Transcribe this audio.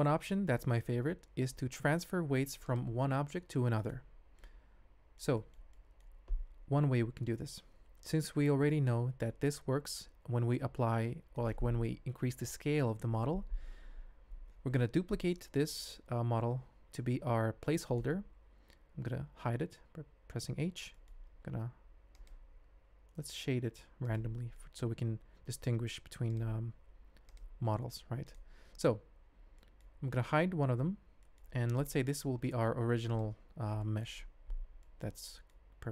One option, that's my favorite, is to transfer weights from one object to another. So one way we can do this, since we already know that this works when we apply, or like when we increase the scale of the model, we're going to duplicate this model to be our placeholder. I'm going to hide it by pressing H. Let's shade it randomly so we can distinguish between models, right? So I'm going to hide one of them, and let's say this will be our original mesh. That's perfect.